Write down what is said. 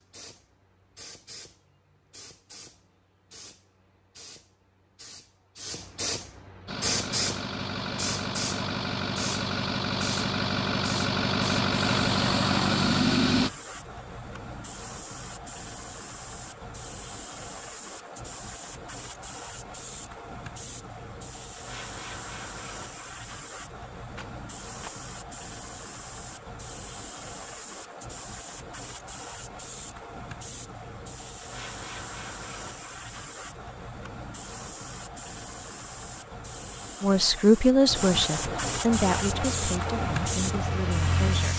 More scrupulous worship than that which was paid to him in this little enclosure.